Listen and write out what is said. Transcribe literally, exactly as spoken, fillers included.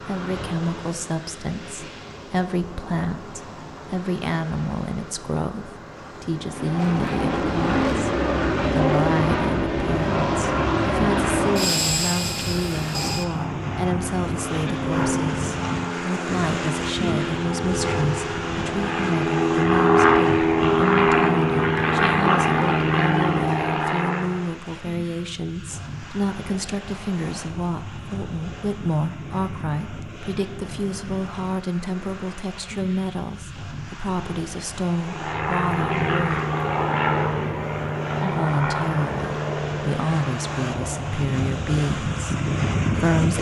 Every chemical substance, every plant, every animal in its growth teaches the unity of parts, the variety of appearance. He finds a ceiling and allows it to ruler his war, and himself a slay the forces. With light as a shade of his mysteries, the truth made him with the name's book and immortality. She holds a book in the air, feeling innumerable variations. Do not the constructive fingers of Watt, Fulton, Whitmore, Arkwright predict the fusible, hard, and temperable texture of metals, the properties of stone, water, and wood? Involuntarily, we always breathe as superior beings. Firms